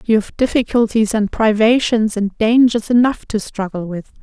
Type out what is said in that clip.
You have difficulties and privations and dangers enough to struggle with.